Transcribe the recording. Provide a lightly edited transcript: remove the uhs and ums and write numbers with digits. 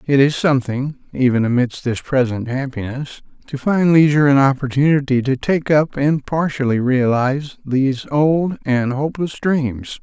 It is something, even amidst this present happiness, to find leisure and opportunity to take up and partially realize these old and hopeless dreams.